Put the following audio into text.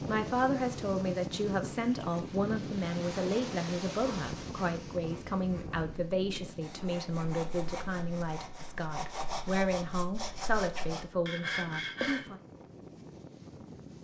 My father has told me that you have sent off one of the men with a late letter to Budmouth, cried Grace, coming out vivaciously to meet him under the declining light of the sky, wherein hung, solitary, the folding star.